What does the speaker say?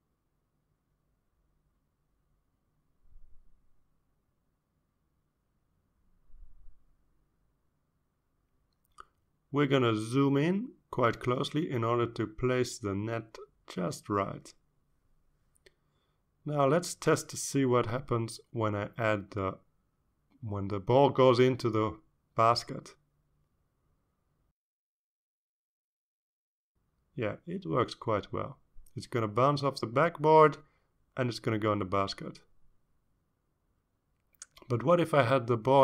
We're going to zoom in quite closely in order to place the net just right. Now let's test to see what happens when I add when the ball goes into the basket. Yeah, it works quite well. It's going to bounce off the backboard and it's going to go in the basket. But what if I had the ball